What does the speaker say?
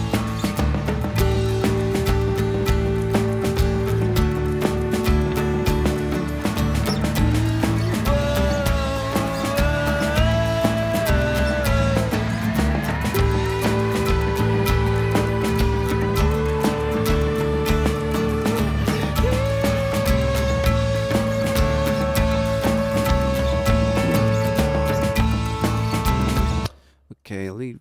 Okay,